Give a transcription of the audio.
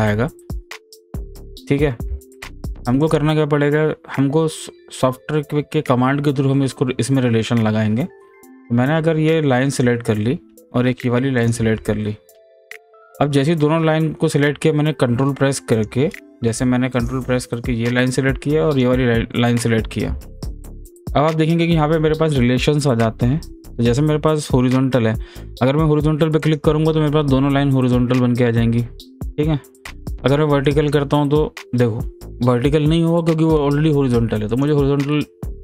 आएगा। ठीक है, हमको करना क्या पड़ेगा, हमको सॉफ्टवेयर के कमांड के थ्रू हम इसको इसमें रिलेशन लगाएंगे। मैंने अगर ये लाइन सेलेक्ट कर ली और एक ये वाली लाइन सेलेक्ट कर ली, अब जैसे दोनों लाइन को सिलेक्ट किया मैंने कंट्रोल प्रेस करके, जैसे मैंने कंट्रोल प्रेस करके ये लाइन सेलेक्ट किया और ये वाली लाइन सेलेक्ट किया, अब आप देखेंगे कि यहाँ पे मेरे पास रिलेशंस आ जाते हैं। तो जैसे मेरे पास हॉरिजॉन्टल है, अगर मैं हॉरिजॉन्टल पे क्लिक करूँगा तो मेरे पास दोनों लाइन हॉरिजॉन्टल बन के आ जाएंगी। ठीक है, अगर मैं वर्टिकल करता हूँ तो देखो वर्टिकल नहीं होगा क्योंकि वो ऑलरेडी हॉरिजॉन्टल है, तो मुझे हॉरिजॉन्टल